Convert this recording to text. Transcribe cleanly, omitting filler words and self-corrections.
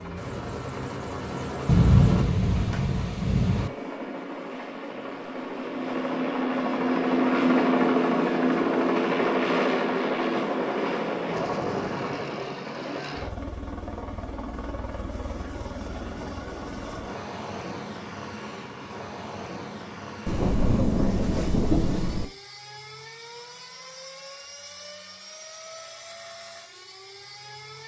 (no speech)